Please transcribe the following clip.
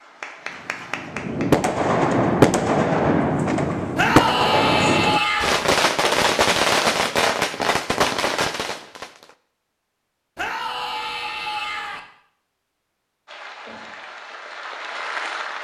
(no speech)